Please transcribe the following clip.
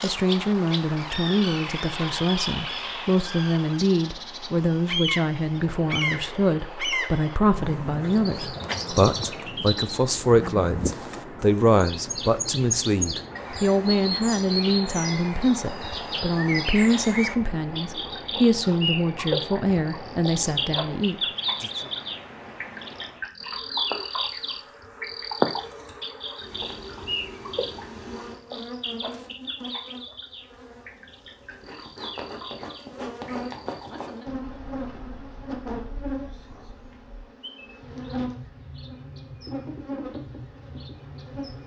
The stranger learned about 20 words at the first lesson. Most of them, indeed, were those which I had before understood, but I profited by the others. But, like a phosphoric light, they rise but to mislead. The old man had in the meantime been pensive, but on the appearance of his companions, he assumed a more cheerful air, and they sat down to eat.